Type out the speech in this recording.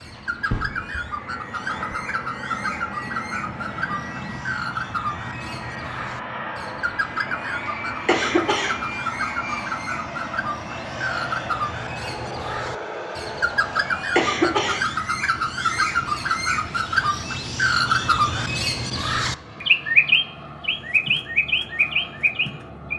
(no speech)